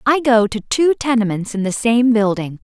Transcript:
I go to 2 tenements in the same building.